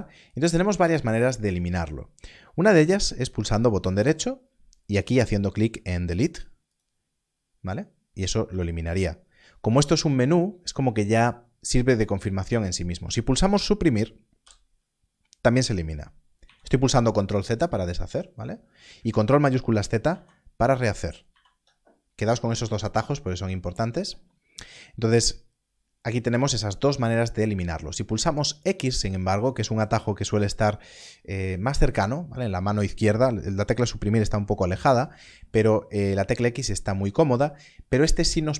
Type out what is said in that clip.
Entonces tenemos varias maneras de eliminarlo. Una de ellas es pulsando botón derecho y aquí haciendo clic en Delete, ¿vale? Y eso lo eliminaría. Como esto es un menú, es como que ya sirve de confirmación en sí mismo. Si pulsamos suprimir, también se elimina. Estoy pulsando control Z para deshacer, ¿vale? Y control mayúsculas Z para rehacer. Quedaos con esos dos atajos porque son importantes. Entonces, aquí tenemos esas dos maneras de eliminarlo. Si pulsamos X, sin embargo, que es un atajo que suele estar más cercano, ¿vale? En la mano izquierda, la tecla suprimir está un poco alejada, pero la tecla X está muy cómoda, pero este sí nos